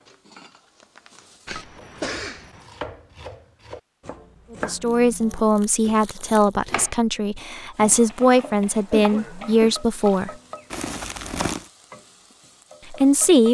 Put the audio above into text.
With the stories and poems he had to tell about his country, as his boyfriends had been years before. And see